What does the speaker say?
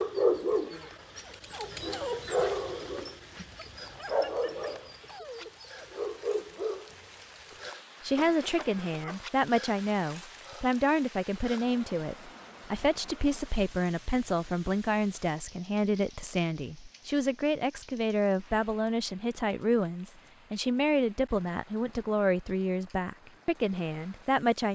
She has a trick in hand, that much I know, but I'm darned if I can put a name to it. I fetched a piece of paper and a pencil from Blenkiron's desk and handed it to Sandy. She was a great excavator of Babylonish and Hittite ruins, and she married a diplomat who went to glory 3 years back. Trick in hand, that much I